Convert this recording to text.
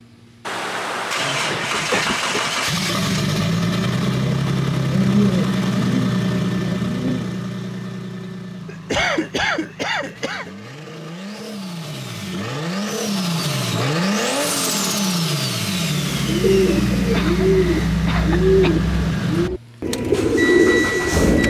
(no speech)